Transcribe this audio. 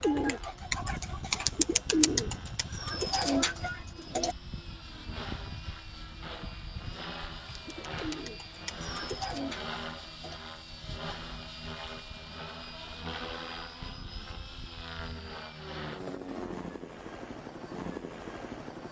(no speech)